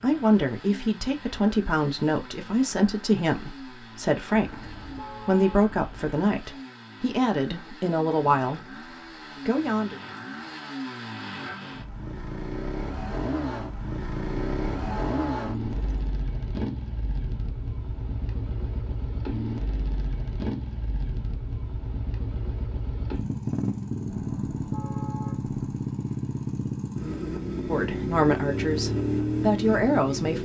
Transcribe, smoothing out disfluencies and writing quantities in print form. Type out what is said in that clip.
"I wonder if he'd take a 20-pound note if I sent it to him," said Frank, when they broke up for the night. He added, in a little while, "Go yonder." Norman Archers, that your arrows may